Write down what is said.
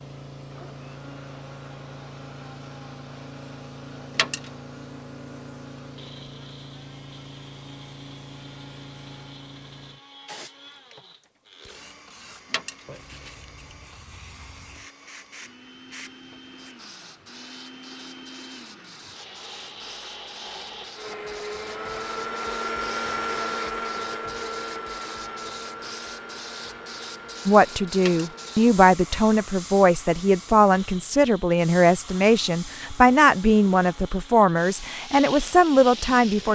What to do? He knew by the tone of her voice that he had fallen considerably in her estimation by not being one of the performers, and it was some little time before